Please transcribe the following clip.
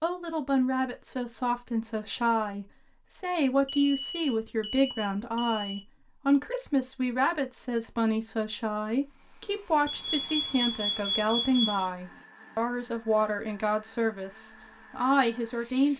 "Oh, little Bun Rabbit, so soft and so shy, say, what do you see with your big round eye?" "On Christmas we rabbits," says Bunny so shy, "keep watch to see Santa go galloping by." Jars of water in God's service, aye, his ordained